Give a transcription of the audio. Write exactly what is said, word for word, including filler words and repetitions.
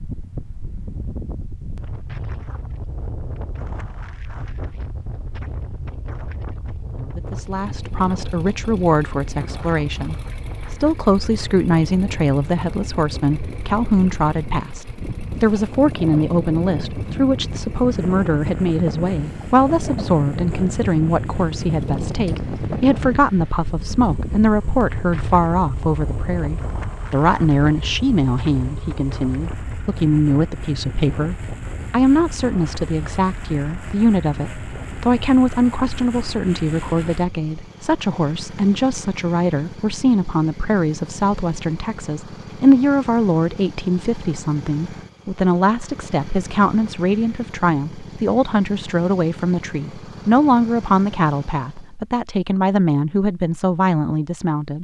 That this last promised a rich reward for its exploration. Still closely scrutinizing the trail of the Headless Horseman, Calhoun trotted past. There was a forking in the open list through which the supposed murderer had made his way. While thus absorbed in considering what course he had best take, he had forgotten the puff of smoke and the report heard far off over the prairie. "The rotten air in a she-male hand," he continued, looking new at the piece of paper. "I am not certain as to the exact year, the unit of it, though I can with unquestionable certainty record the decade. Such a horse, and just such a rider, were seen upon the prairies of southwestern Texas in the year of our Lord eighteen fifty something. With an elastic step, his countenance radiant of triumph, the old hunter strode away from the tree, no longer upon the cattle path, but that taken by the man who had been so violently dismounted.